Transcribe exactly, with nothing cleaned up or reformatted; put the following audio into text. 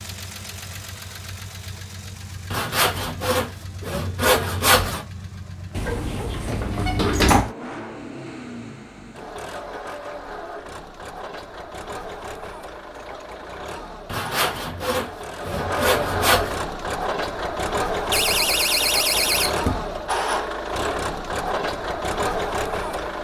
(no speech)